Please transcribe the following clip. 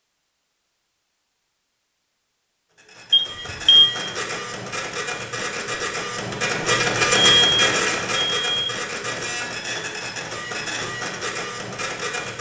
(no speech)